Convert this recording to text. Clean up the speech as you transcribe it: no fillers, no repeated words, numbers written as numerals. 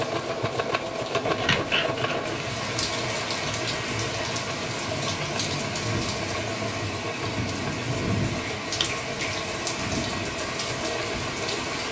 (no speech)